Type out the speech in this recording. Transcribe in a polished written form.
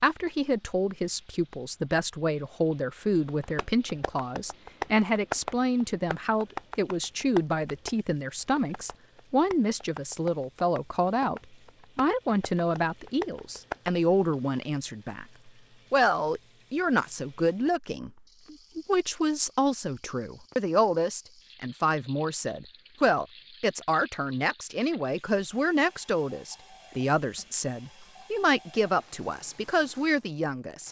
After he had told his pupils the best way to hold their food with their pinching claws, and had explained to them how it was chewed by the teeth in their stomachs, one mischievous little fellow called out, "I want to know about the Eels," and the older one answered back, "Well, you're not so good looking," which was also true. "You're the oldest," and 5 more said, "Well, it's our turn next anyway, 'cause we're next oldest." The others said, "You might give up to us, because we're the youngest."